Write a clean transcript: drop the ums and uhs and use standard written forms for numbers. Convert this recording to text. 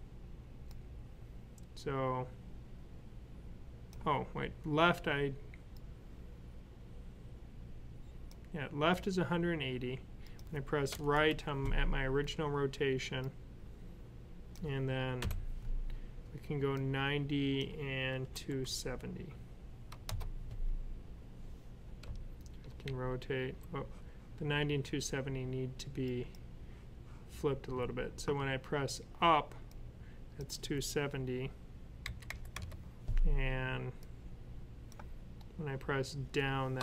So, oh wait, left left is 180. When I press right, I'm at my original rotation. And then we can go 90 and 270. We can rotate. Oh, the 90 and 270 need to be flipped a little bit. So when I press up, that's 270. And when I press down,